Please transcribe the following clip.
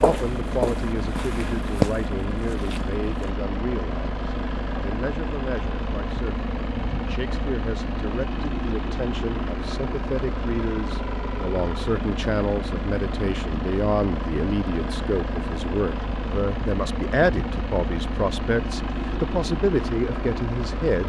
Often the quality is attributed to writing merely vague and unrealized. In Measure for Measure, Mark Circle, Shakespeare has directed the attention of sympathetic readers along certain channels of meditation beyond the immediate scope of his work. There must be added to Bobby's prospects the possibility of getting his head